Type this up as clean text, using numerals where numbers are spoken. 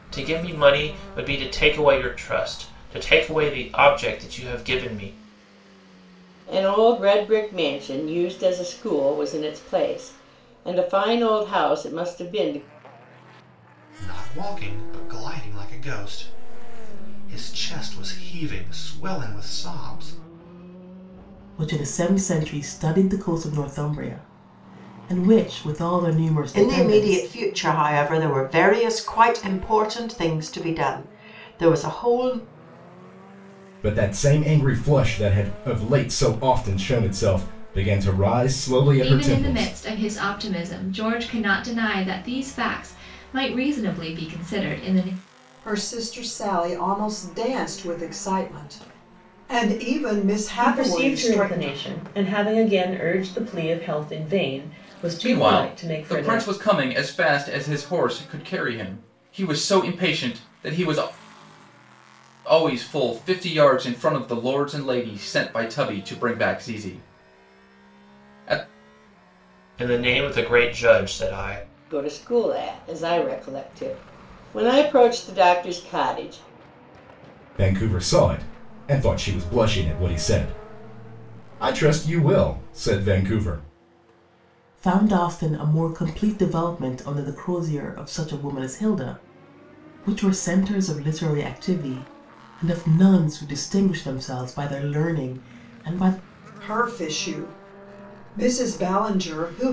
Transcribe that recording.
To give me money would be to take away your trust, to take away the object that you have given me. An old red brick mansion used as a school was in its place, and a fine old house it must have been. Not walking, but gliding like a ghost. His chest was heaving, swelling with sobs. Which in the 7th century studied the coast of Northumbria, and which, with all their numerous dependents... In the immediate future, however, there were various quite important things to be done. There was a whole... But that same angry flush that had of late so often shown itself began to rise slowly at her temples. Even in the midst of his optimism, George cannot deny that these facts might reasonably be considered in the... Her sister Sally almost danced with excitement. And even Miss Hathaway perceived her inclination, and having again urged the plea of health in vain, was too polite to make further... The prince was coming as fast as his horse could carry him. He was so impatient that he was always full 50 yards in front of the lords and ladies sent by Tubby to bring back Zizi. In the name of the great judge, said I. Go to school at, as I recollect it. When I approached the doctor's cottage... Vancouver saw it, and thought she was blushing at what he said. I trust you will, said Vancouver. Found often a more complete development under the crozier of such a woman as Hilda, which were centers of literary activity, and of nuns who distinguished themselves by their learning and by her fichu. Mrs. Ballinger, who